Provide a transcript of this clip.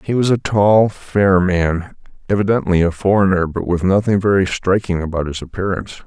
He was a tall, fair man, evidently a foreigner, but with nothing very striking about his appearance.